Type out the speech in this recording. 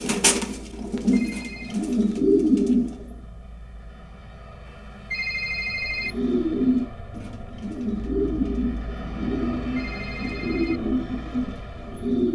(no speech)